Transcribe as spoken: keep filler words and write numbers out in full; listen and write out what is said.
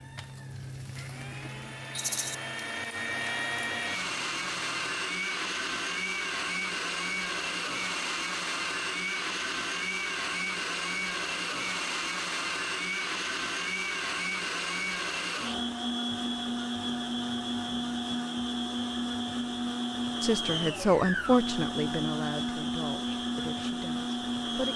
Sister had so unfortunately been allowed to indulge, but if she does, what